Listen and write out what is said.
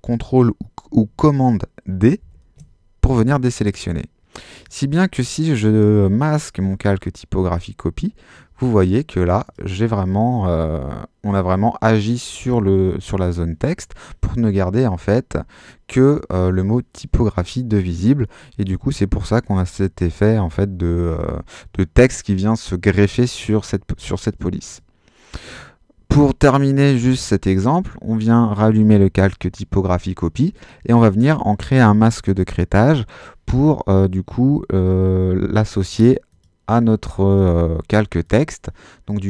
CTRL ou commande D pour venir désélectionner. Si bien que si je masque mon calque typographie copie, vous voyez que là, on a vraiment agi sur la zone texte pour ne garder en fait que le mot typographie de visible. Et du coup, c'est pour ça qu'on a cet effet en fait de texte qui vient se greffer sur cette police. Pour terminer juste cet exemple, on vient rallumer le calque typographie copie et on va venir en créer un masque de crêtage pour du coup l'associer à notre calque texte. Donc